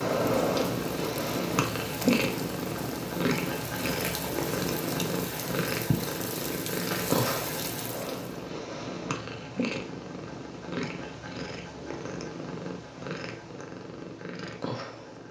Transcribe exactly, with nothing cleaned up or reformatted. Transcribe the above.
(no speech)